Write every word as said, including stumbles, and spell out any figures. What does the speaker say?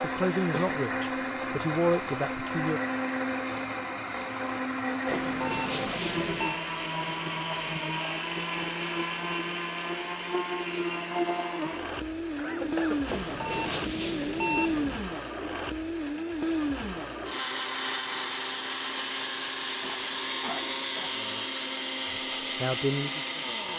His clothing was not rich, but he wore it with that peculiar... Now dimmed